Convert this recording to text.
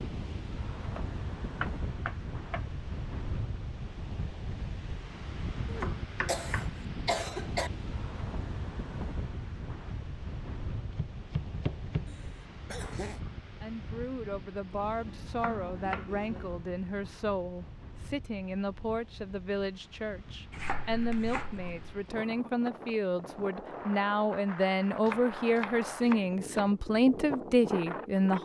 And brood over the barbed sorrow that rankled in her soul, sitting in the porch of the village church, and the milkmaids returning from the fields would now and then overhear her singing some plaintive ditty in the